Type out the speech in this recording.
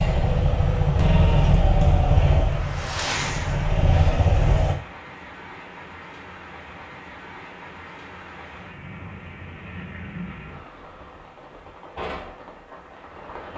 (no speech)